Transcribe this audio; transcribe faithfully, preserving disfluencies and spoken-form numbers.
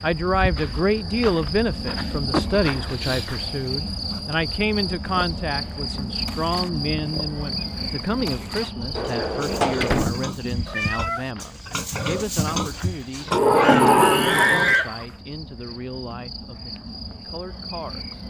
I derived a great deal of benefit from the studies which I pursued, and I came into contact with some strong men and women. The coming of Christmas, that first year of our residence in Alabama, gave us an opportunity to gain insight into the real life of the colored cards